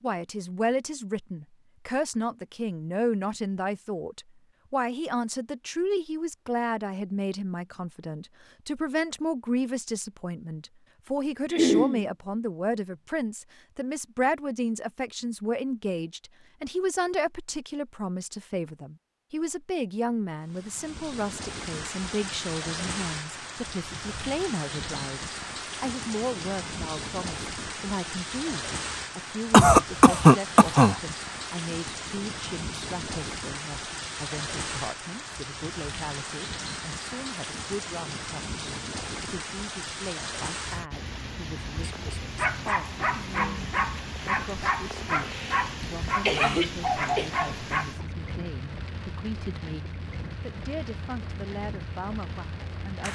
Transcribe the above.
Why, it is well it is written, curse not the king, no, not in thy thought. Why, he answered that truly he was glad I had made him my confidant, to prevent more grievous disappointment, for he could assure me upon the word of a prince that Miss Bradwardine's affections were engaged, and he was under a particular promise to favour them. He was a big young man with a simple rustic face and big shoulders and hands. "But perfectly plain," I replied. "I have more work now promised than I can do." A few weeks before she left Washington, I made 2 chintz wrappers for her. I rented apartments in a good locality and soon had a good run of customers. It had been displaced by Tad, who was listless and sparkling and I crossed the street, dropping into the house my friends complained. He greeted me, "But dear defunct the Laird of Balmawhap and